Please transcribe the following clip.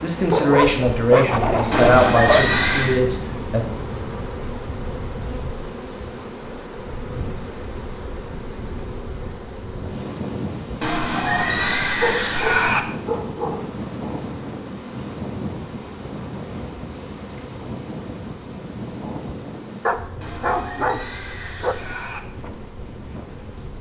This consideration of duration is set out by certain periods that